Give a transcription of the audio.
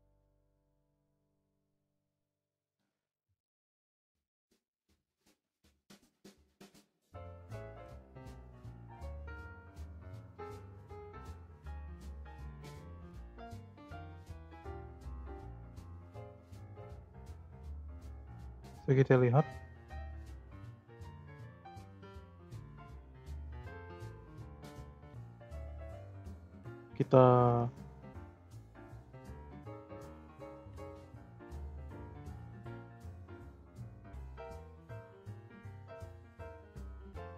Kita lihat